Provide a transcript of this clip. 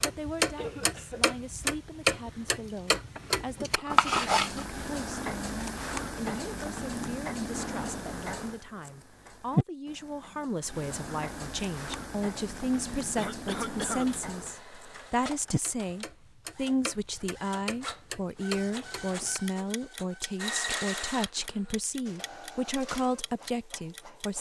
but they were doubtless lying asleep in the cabins below, as the passages took place during the night. In the universal fear and distrust that darkened the time, all the usual harmless ways of life were changed. Knowledge of things perceptible to the senses, that is to say, things which the eye, or ear, or smell, or taste, or touch can perceive, which are called objective, or